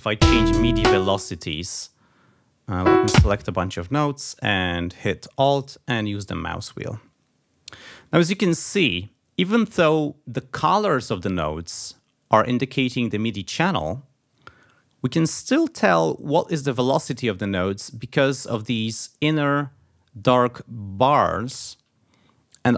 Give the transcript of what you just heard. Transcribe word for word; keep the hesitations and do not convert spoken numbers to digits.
If I change MIDI velocities, uh, let me select a bunch of notes and hit Alt and use the mouse wheel. Now, as you can see, even though the colors of the notes are indicating the MIDI channel, we can still tell what is the velocity of the notes because of these inner dark bars and